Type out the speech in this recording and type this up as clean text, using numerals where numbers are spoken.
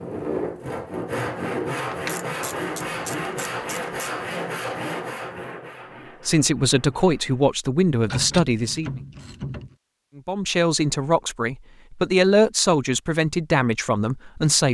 Since it was a dacoit who watched the window of the study this evening. Bombshells into Roxbury, but the alert soldiers prevented damage from them and saved